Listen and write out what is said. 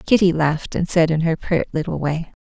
Kitty laughed and said in her pert little way,